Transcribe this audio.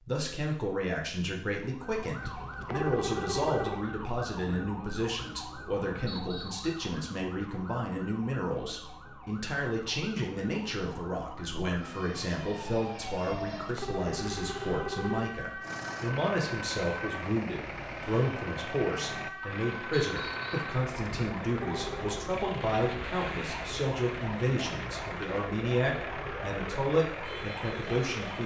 Thus, chemical reactions are greatly quickened. Minerals are dissolved and redeposited in new positions, while their chemical constituents may recombine in new minerals. Entirely changing the nature of the rock is when, for example, feldspar recrystallizes as quartz and mica. Romanus himself was wounded, thrown from his horse, and made prisoner. If Constantine Ducas was troubled by the countless Seljuk invasions of the Armeniac, Anatolic, and Cappadocian